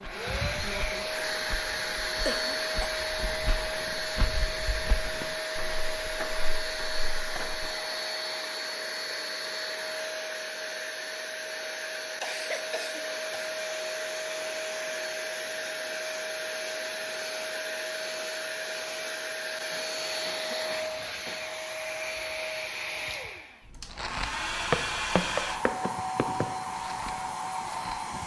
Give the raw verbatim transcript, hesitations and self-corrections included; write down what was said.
(no speech)